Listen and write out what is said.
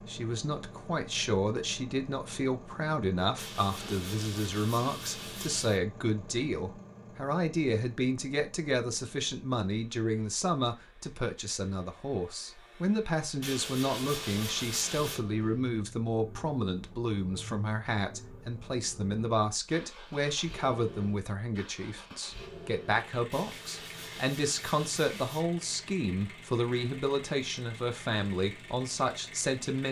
She was not quite sure that she did not feel proud enough, after the visitor's remarks, to say a good deal. Her idea had been to get together sufficient money during the summer to purchase another horse. When the passengers were not looking, she stealthily removed the more prominent blooms from her hat and placed them in the basket, where she covered them with her handkerchief. Get back her box and disconcert the whole scheme for the rehabilitation of her family on such sentimental